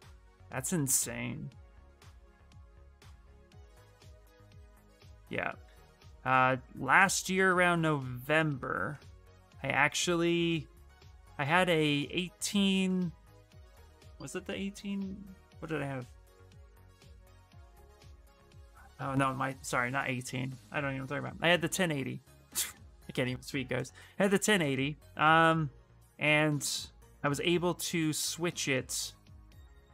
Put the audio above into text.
That's insane. Yeah. Last year around November, I had a 18... Was it the 18? What did I have? Oh, no, sorry, not 18. I don't even know what I'm talking about. I had the 1080. I can't even speak, guys. I had the 1080. And I was able to switch it